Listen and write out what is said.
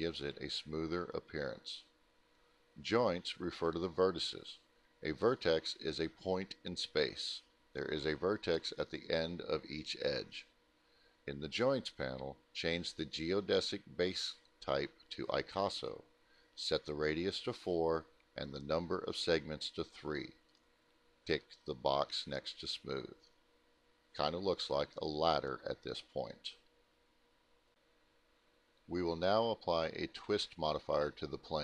gives it a smoother appearance. Joints refer to the vertices. A vertex is a point in space. There is a vertex at the end of each edge. In the Joints panel, change the geodesic base type to Icasso. Set the radius to 4 and the number of segments to 3. Tick the box next to Smooth. Kind of looks like a ladder at this point. We will now apply a twist modifier to the plane.